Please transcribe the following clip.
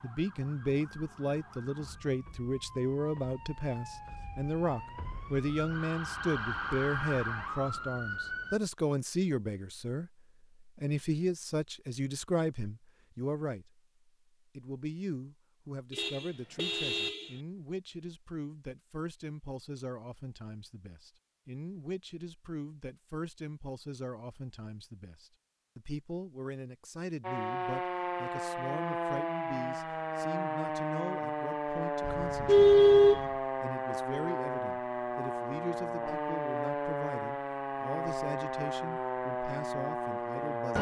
The beacon bathed with light the little strait through which they were about to pass, and the rock where the young man stood with bare head and crossed arms. "Let us go and see your beggar, sir, and if he is such as you describe him, you are right. It will be you who have discovered the true treasure, in which it is proved that first impulses are oftentimes the best. The people were in an excited mood, but, like a swarm of frightened bees, seemed not to know at what point to concentrate, and it was very evident that if leaders of the people were not provided, all this agitation would pass off in idle buzzing.